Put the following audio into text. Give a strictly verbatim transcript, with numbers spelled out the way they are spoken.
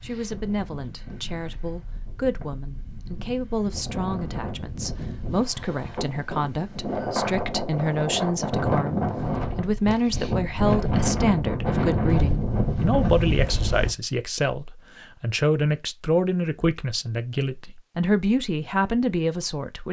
She was a benevolent and charitable, good woman, and capable of strong attachments, most correct in her conduct, strict in her notions of decorum, and with manners that were held a standard of good breeding. In all bodily exercises he excelled, and showed an extraordinary quickness and agility. And her beauty happened to be of a sort which